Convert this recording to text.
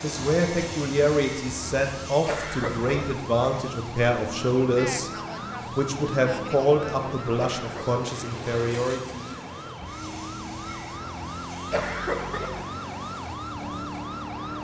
This rare peculiarity set off to great advantage a pair of shoulders, which would have called up a blush of conscious inferiority.